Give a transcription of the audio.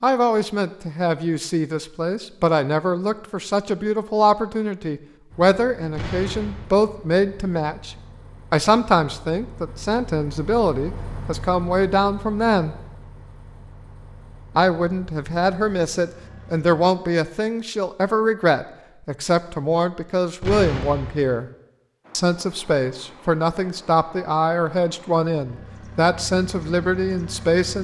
I've always meant to have you see this place, but I never looked for such a beautiful opportunity. Weather and occasion both made to match. I sometimes think that Santan's ability has come way down from then. I wouldn't have had her miss it, and there won't be a thing she'll ever regret, except to mourn because William wasn't here. Sense of space, for nothing stopped the eye or hedged one in. That sense of liberty and space and